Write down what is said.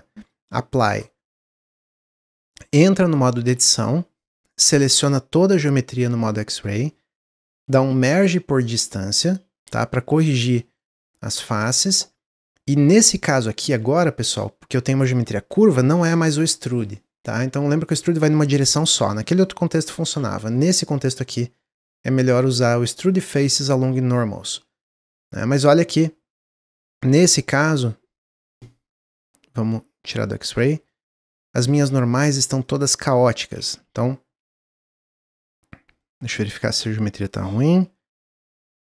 Apply. Entra no modo de edição, seleciona toda a geometria no modo X-Ray, dá um Merge por distância, tá? Para corrigir as faces. E nesse caso aqui agora, pessoal, porque eu tenho uma geometria curva, não é mais o Extrude, tá? Então lembra que o Extrude vai numa direção só. Naquele outro contexto funcionava. Nesse contexto aqui, é melhor usar o Extrude Faces Along Normals. Mas olha aqui, nesse caso, vamos tirar do X-Ray, as minhas normais estão todas caóticas. Então, deixa eu verificar se a geometria está ruim.